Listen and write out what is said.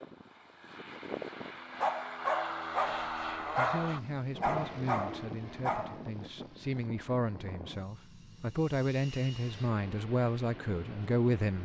Observing how his past moods had interpreted things seemingly foreign to himself, I thought I would enter into his mind as well as I could and go with him